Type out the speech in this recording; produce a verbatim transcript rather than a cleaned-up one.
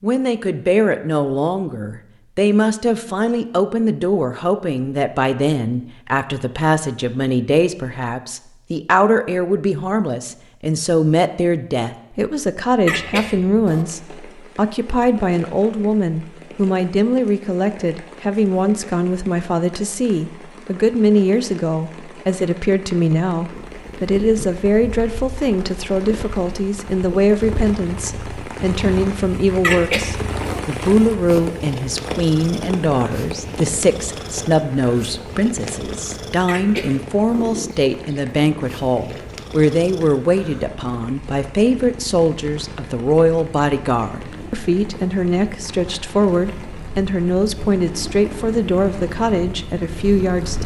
When they could bear it no longer, they must have finally opened the door, hoping that by then, after the passage of many days perhaps, the outer air would be harmless, and so met their death. It was a cottage half in ruins, occupied by an old woman, whom I dimly recollected having once gone with my father to see, a good many years ago, as it appeared to me now. But it is a very dreadful thing to throw difficulties in the way of repentance, and turning from evil works. The Boolooroo and his queen and daughters, the six snub-nosed princesses, dined in formal state in the banquet hall, where they were waited upon by favorite soldiers of the royal bodyguard. Her feet and her neck stretched forward, and her nose pointed straight for the door of the cottage at a few yards